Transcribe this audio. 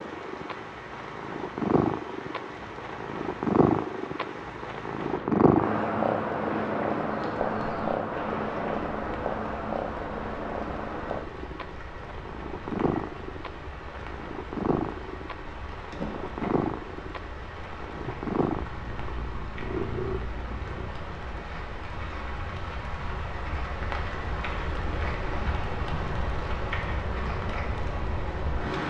(no speech)